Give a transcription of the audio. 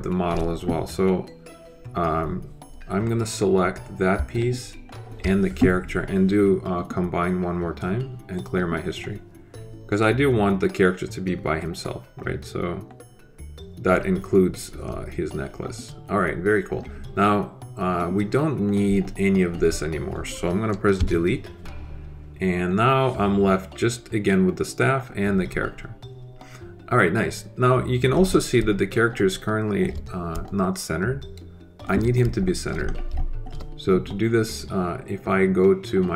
the model as well. So I'm going to select that piece and the character and do combine one more time and clear my history. Because I do want the character to be by himself, right? So that includes his necklace. All right, very cool. Now, we don't need any of this anymore. So I'm going to press delete. And now I'm left just again with the staff and the character. All right, nice. Now you can also see that the character is currently not centered. I need him to be centered. So to do this, if I go to my